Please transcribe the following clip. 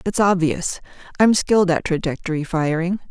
It's obvious. I'm skilled at trajectory firing.